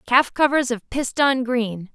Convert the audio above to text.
calf covers of Piston Green.